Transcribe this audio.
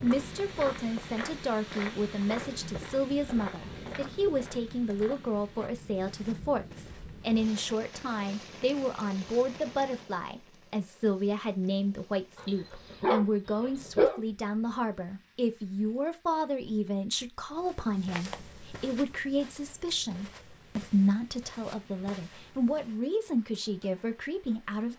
Mr. Fulton sent a darky with a message to Sylvia's mother that he was taking the little girl for a sail to the Forks, and in a short time they were on board the Butterfly, as Sylvia had named the white sloop, and were going swiftly down the harbor. "If your father even should call upon him, it would create suspicion, if not to tell of the letter. And what reason could she give for creeping out of